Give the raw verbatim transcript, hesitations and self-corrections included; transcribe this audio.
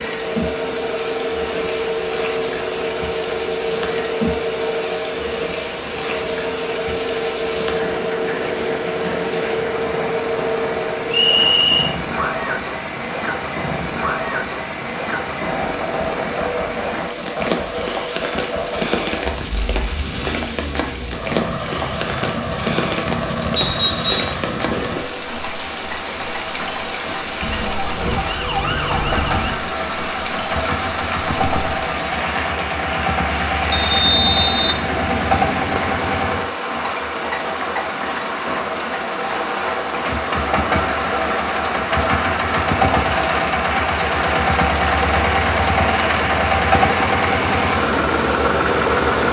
(no speech)